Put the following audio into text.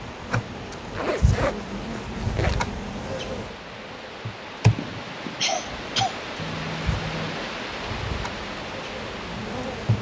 (no speech)